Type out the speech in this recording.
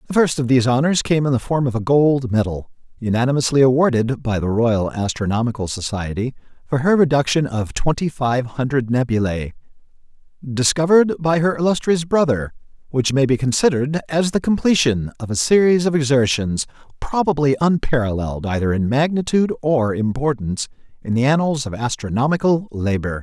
The first of these honors came in the form of a gold medal, unanimously awarded by the Royal Astronomical Society for her reduction of 2,500 nebulae, discovered by her illustrious brother, which may be considered as the completion of a series of exertions probably unparalleled either in magnitude or importance in the annals of astronomical labor.